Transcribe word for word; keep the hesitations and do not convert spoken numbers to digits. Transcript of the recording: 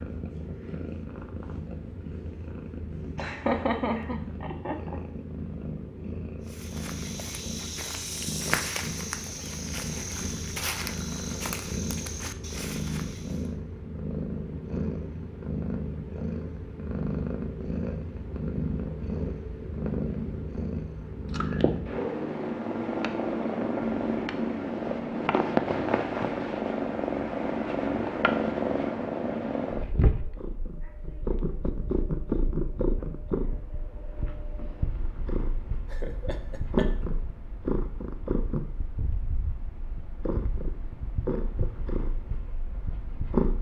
(no speech)